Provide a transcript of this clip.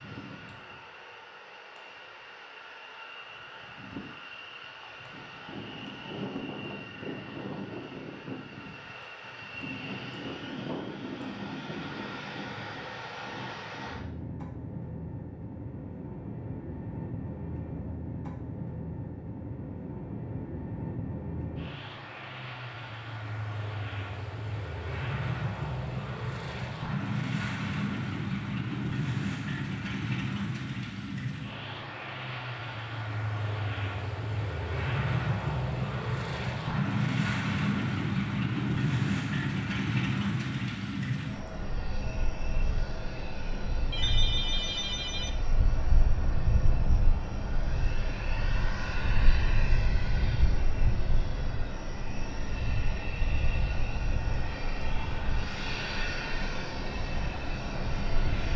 (no speech)